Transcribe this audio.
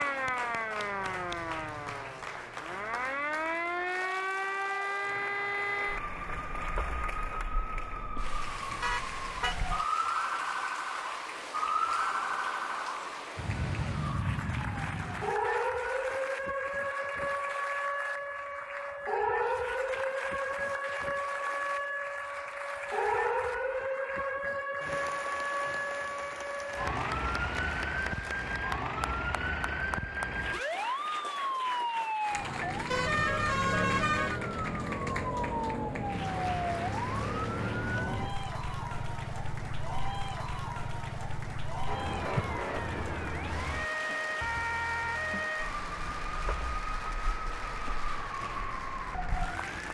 (no speech)